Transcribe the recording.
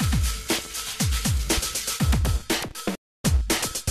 (no speech)